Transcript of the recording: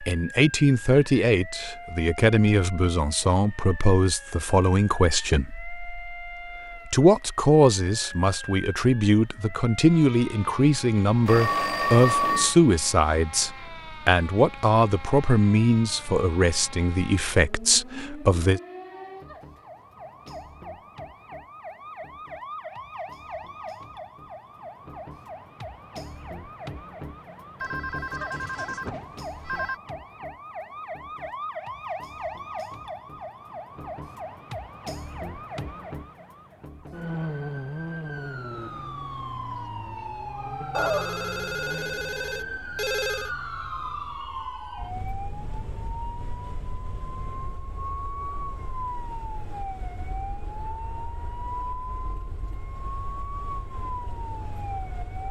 In 1838, the Academy of Besançon proposed the following question: to what causes must we attribute the continually increasing number of suicides, and what are the proper means for arresting the effects of this?